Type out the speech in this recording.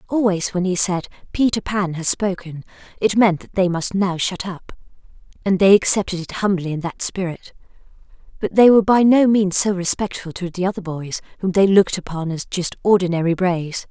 Always when he said, "Peter Pan has spoken," it meant that they must now shut up. And they accepted it humbly in that spirit. But they were by no means so respectful to the other boys, whom they looked upon as just ordinary braves.